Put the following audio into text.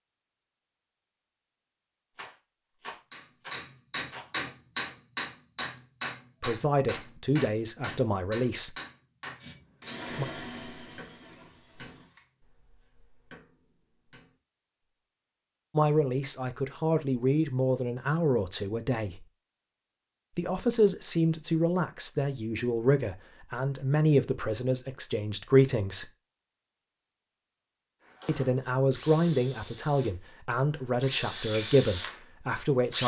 Presided 2 days after my release. My release, I could hardly read more than an hour or two a day. The officers seemed to relax their usual rigour, and many of the prisoners exchanged greetings. I completed an hour's grinding at Italian and read a chapter of Gibbon, after which